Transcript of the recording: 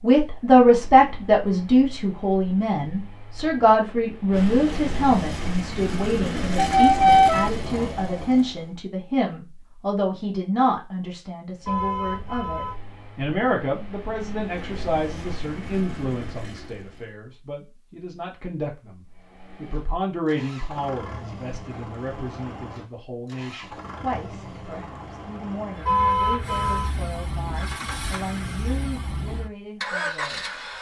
With the respect that was due to holy men, Sir Godfrey removed his helmet and stood waiting in a peaceful attitude of attention to the hymn, although he did not understand a single word of it. In America, the president exercises a certain influence on state affairs, but he does not conduct them. The preponderating power is vested in the representatives of the whole nation. Twice, perhaps, in the morning, the wayfarer toiled by along the newly obliterated highway.